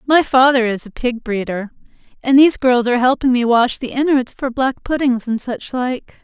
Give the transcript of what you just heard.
My father is a pig breeder, and these girls are helping me wash the innards for black puddings and such like.